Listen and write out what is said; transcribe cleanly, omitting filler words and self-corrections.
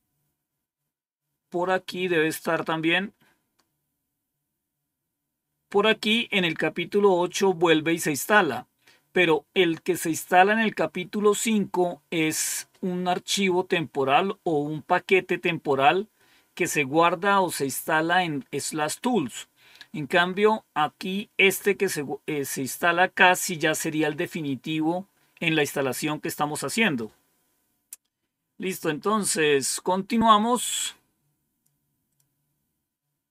Por aquí debe estar también. Por aquí en el capítulo 8 vuelve y se instala. Pero el que se instala en el capítulo 5 es un archivo temporal o un paquete temporal que se guarda o se instala en /tools. En cambio, aquí este que se instala acá sí ya sería el definitivo en la instalación que estamos haciendo. Listo, entonces continuamos.